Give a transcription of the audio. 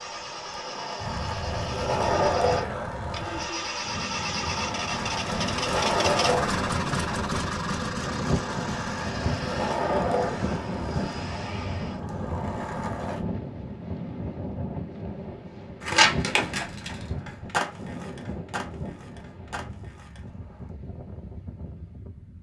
(no speech)